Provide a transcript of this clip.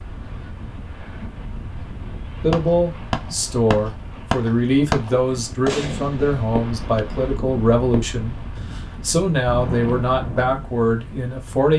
store for the relief of those driven from their homes by political revolution. So now they were not backward in affording